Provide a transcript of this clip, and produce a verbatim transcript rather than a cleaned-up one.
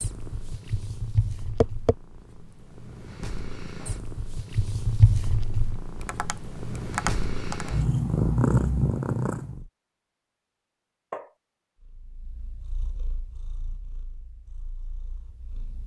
(no speech)